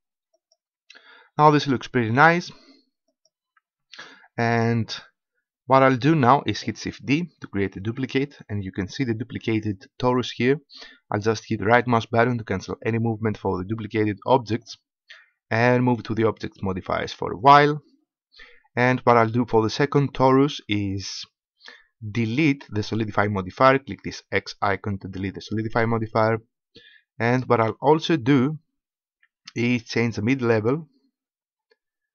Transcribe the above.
Now this looks pretty nice, and what I'll do now is hit Shift D to create a duplicate, and you can see the duplicated torus here. I'll just hit the right mouse button to cancel any movement for the duplicated objects and move to the object modifiers for a while. And what I'll do for the second torus is delete the solidify modifier. Click this X icon to delete the solidify modifier. And what I'll also do is change the mid level